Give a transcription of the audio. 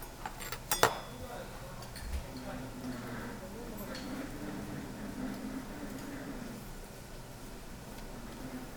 (no speech)